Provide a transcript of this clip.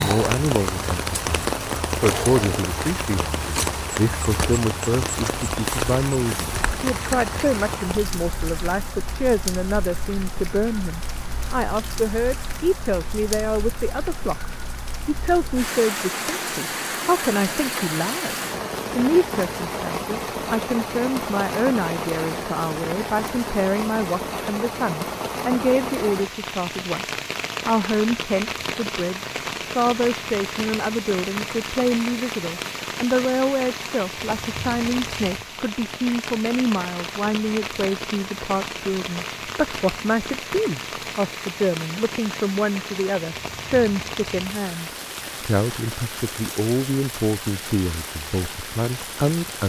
No animals were according to the treaty. This custom was first instituted by Moses. He had tried so much in his morsel of life that tears in another seemed to burn him. I ask the herd, he tells me they are with the other flock. He tells me so distinctly. How can I think he lies? In these circumstances, I confirmed my own idea as to our way by comparing my watch and the sun, and gave the order to start at once. Our home tents, the bridge, Scarborough Station and other buildings were plainly visible, and the railway itself, like a shining snake, could be seen for many miles winding its way through the parked buildings. But what might it be? Asked the German, looking from one to the other, stone stick in hand. Drought in practically all the important fields of both the plant and